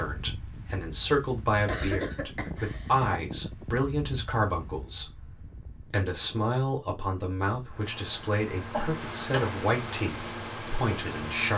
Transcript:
burnt and encircled by a beard, with eyes brilliant as carbuncles, and a smile upon the mouth which displayed a perfect set of white teeth, pointed and sharp.